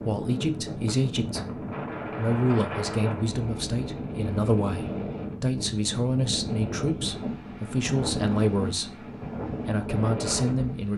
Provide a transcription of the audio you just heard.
While Egypt is Egypt, no ruler has gained wisdom of state in another way. States of His Holiness need troops, officials and labourers, and are commanded to send them in